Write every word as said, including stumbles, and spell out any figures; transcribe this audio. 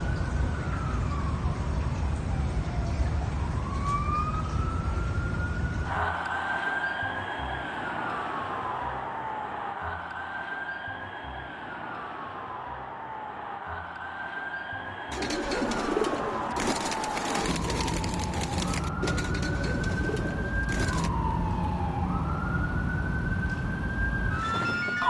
(no speech)